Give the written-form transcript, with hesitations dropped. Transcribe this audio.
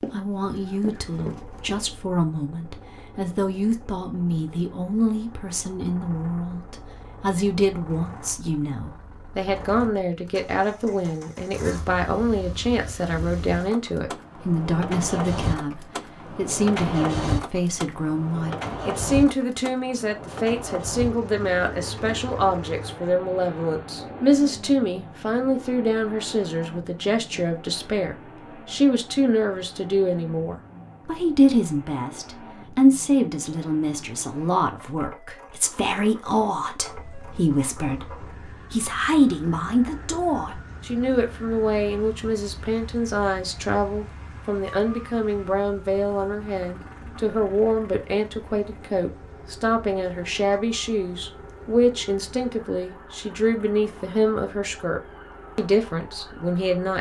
I want you to look, just for a moment, as though you thought me the only person in the world, as you did once, you know. They had gone there to get out of the wind, and it was by only a chance that I rode down into it. In the darkness of the cab, it seemed to him that her face had grown white. It seemed to the Toomeys that the fates had singled them out as special objects for their malevolence. Mrs. Toomey finally threw down her scissors with a gesture of despair. She was too nervous to do any more. But he did his best, and saved his little mistress a lot of work. "It's very odd," he whispered. "He's hiding behind the door." She knew it from the way in which Mrs. Panton's eyes traveled from the unbecoming brown veil on her head to her warm but antiquated coat, stopping at her shabby shoes, which, instinctively, she drew beneath the hem of her skirt. The difference, when he had not